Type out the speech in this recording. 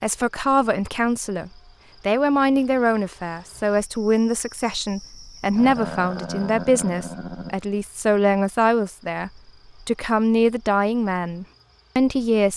As for Carver and Counselor, they were minding their own affairs so as to win the succession, and never found it in their business, at least so long as I was there, to come near the dying man. 20 years